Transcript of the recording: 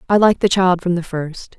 I liked the child from the first.